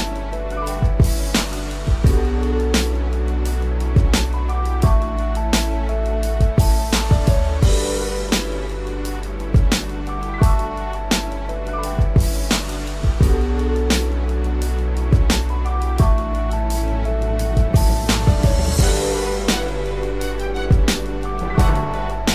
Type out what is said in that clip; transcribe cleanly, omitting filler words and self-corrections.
(no speech)